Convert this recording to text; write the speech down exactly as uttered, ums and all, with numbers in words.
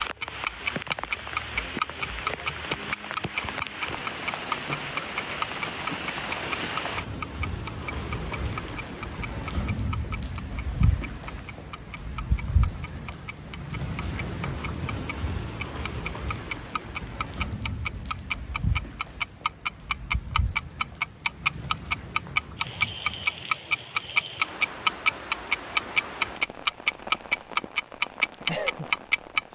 (no speech)